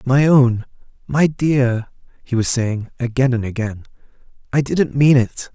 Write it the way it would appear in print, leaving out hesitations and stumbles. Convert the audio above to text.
"My own, my dear," he was saying again and again. "I didn't mean it.